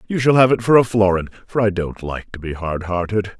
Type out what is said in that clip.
You shall have it for 1 florin, for I don't like to be hard-hearted.